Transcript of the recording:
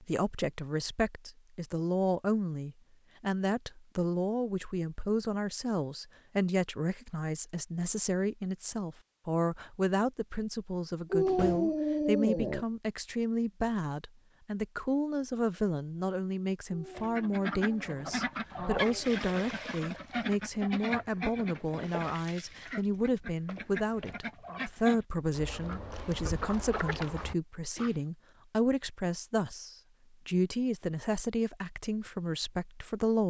The object of respect is the law only, and that the law which we impose on ourselves and yet recognize as necessary in itself. For without the principles of a good will they may become extremely bad, and the coolness of a villain not only makes him far more dangerous, but also directly makes him more abominable in our eyes than he would have been without it. The third proposition, which is a consequence of the two preceding, I would express thus: duty is the necessity of acting from respect for the law.